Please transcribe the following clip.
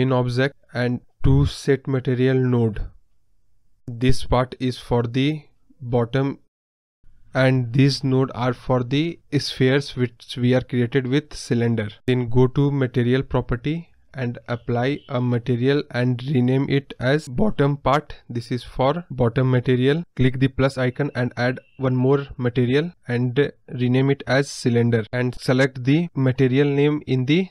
in object and to set material node. This part is for the bottom and these nodes are for the spheres which we are created with cylinder. Then go to material property and apply a material and rename it as bottom part. This is for bottom material. Click the plus icon and add one more material and rename it as cylinder, and select the material name in the